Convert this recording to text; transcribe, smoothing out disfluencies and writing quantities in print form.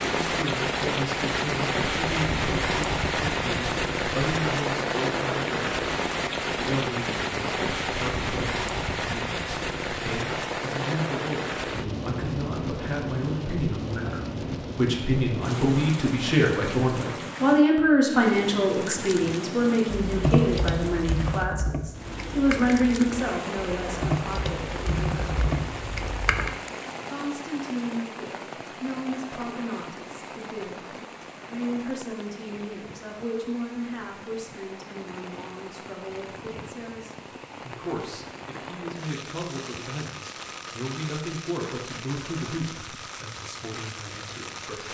which opinion I believe to be shared by Thornhill. While the emperor's financial expedients were making him hated by the moneyed classes, he was rendering himself no less unpopular in the country. Constantine the Great, known as Pogonatus the Big-Hearted, reigned for 17 years, of which more than half were spent in one long struggle with the Saracens. Of course, if he was made public with diamonds, there would be nothing for it but to go through the hoop, as the sporting financier expressed it.